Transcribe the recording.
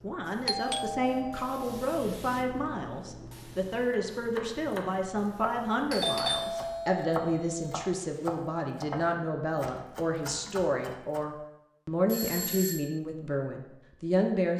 One is up the same cobbled road 5 miles. The third is further still by some 500 miles. Evidently, this intrusive little body did not know Bella, or his story, or... The morning after his meeting with Berwin, the young bear